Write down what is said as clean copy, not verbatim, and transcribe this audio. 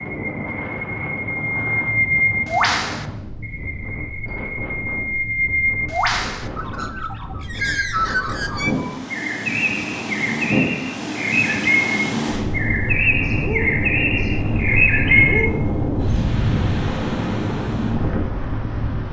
(no speech)